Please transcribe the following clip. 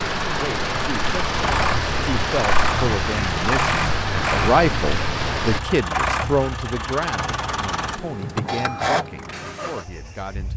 weight too quickly. He felt full of ammunition, a rifle. The kid was thrown to the ground, and the pony began bucking before he had got into